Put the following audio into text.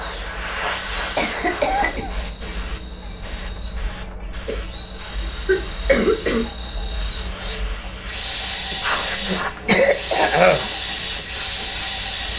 (no speech)